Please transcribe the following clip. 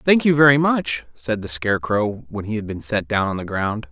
"Thank you very much," said the Scarecrow when he had been set down on the ground.